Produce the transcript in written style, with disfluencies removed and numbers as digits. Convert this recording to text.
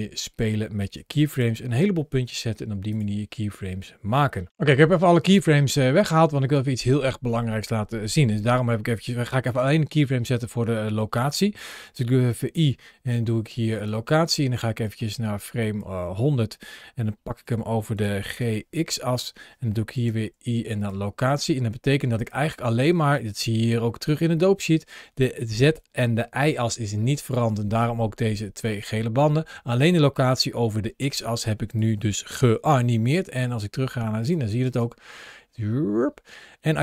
spelen met je keyframes, een heleboel puntjes zetten en op die manier je keyframes maken. Oké, ik heb even alle keyframes weggehaald, want ik wil even iets heel erg belangrijks laten zien. Dus daarom ga ik even alleen een keyframe zetten voor de locatie. Dus ik doe even I en dan doe ik hier locatie en dan ga ik eventjes naar frame 100 en dan pak ik hem over de GX-as en dan doe ik hier weer I en dan locatie. En dat betekent dat ik eigenlijk alleen maar, dat zie je hier ook terug in de dopesheet, de Z en de Y-as is niet veranderd. Daarom ook deze twee gele banden. Alleen de locatie over de X-as heb ik nu dus geanimeerd. En als ik terug ga naar zien, dan zie je het ook. En